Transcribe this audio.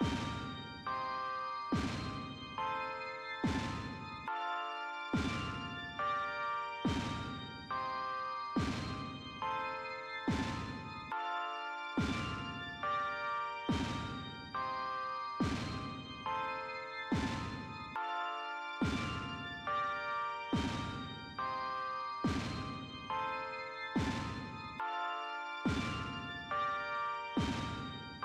(no speech)